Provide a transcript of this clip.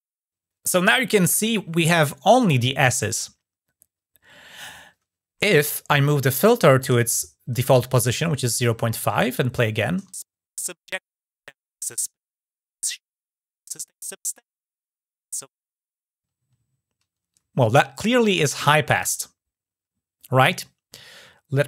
So now you can see we have only the S's. If I move the filter to its default position, which is 0.5, and play again, well, that clearly is high passed, right?